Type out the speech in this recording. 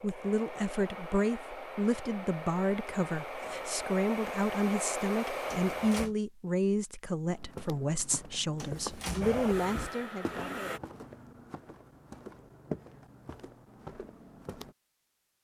With little effort, Braith lifted the barred cover, scrambled out on his stomach, and easily raised Colette from West's shoulders. Little Master had got her.